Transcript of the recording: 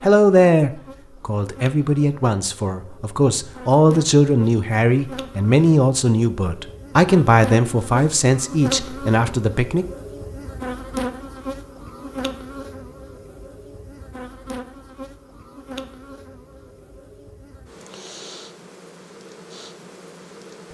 Hello there! Called everybody at once, for, of course, all the children knew Harry and many also knew Bert. I can buy them for 5 cents each, and after the picnic,